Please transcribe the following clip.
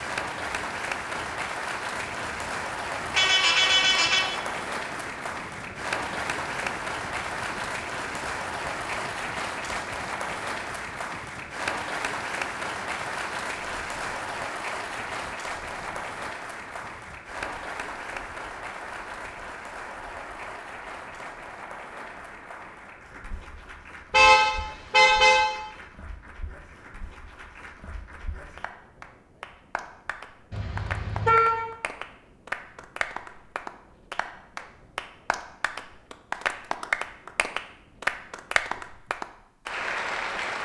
(no speech)